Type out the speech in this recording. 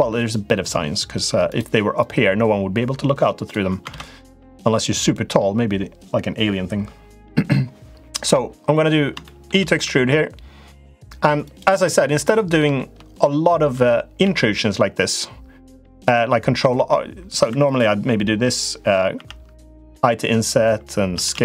well, there's a bit of science, because if they were up here, no one would be able to look out through them. Unless you're super tall, maybe like an alien thing. So I'm going to do E to extrude here. And as I said, instead of doing a lot of intrusions like this, like control, so normally I'd maybe do this, I to inset and scale.